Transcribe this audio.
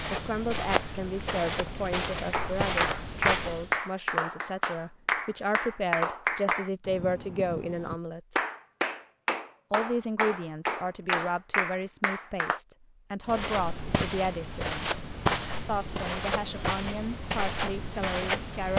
The scrambled eggs can be served with points of asparagus, truffles, mushrooms, etc., which are prepared just as if they were to go in an omelette. All these ingredients are to be rubbed to a very smooth paste, and hot broth should be added to them. Toss in the hash of onion, parsley, celery, carrot,